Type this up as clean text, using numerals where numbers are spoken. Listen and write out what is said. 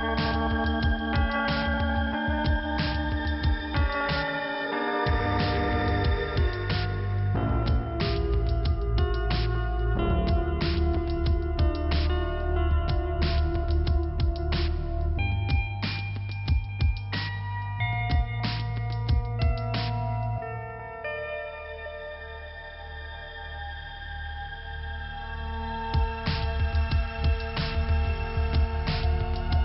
(no speech)